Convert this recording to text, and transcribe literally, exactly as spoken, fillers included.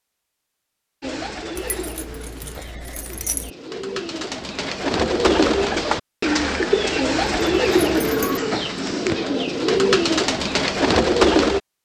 (no speech)